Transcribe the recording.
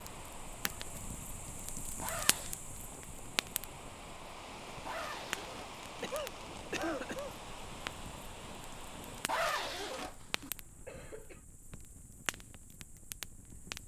(no speech)